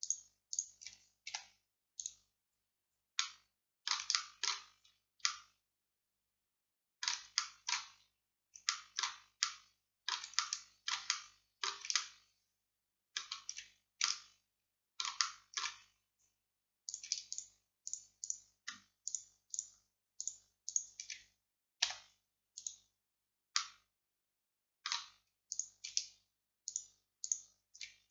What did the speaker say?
(no speech)